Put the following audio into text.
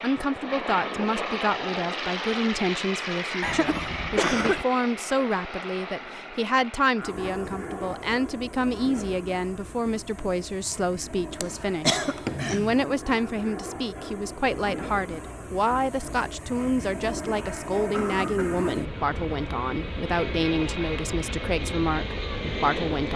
Uncomfortable thoughts must be got rid of by good intentions for the future, which can be formed so rapidly that he had time to be uncomfortable and to become easy again before Mr. Poyser's slow speech was finished. And when it was time for him to speak, he was quite light-hearted. "Why, the Scotch tunes are just like a scolding, nagging woman," Bartle went on, without deigning to notice Mr. Craig's remark. Bartle went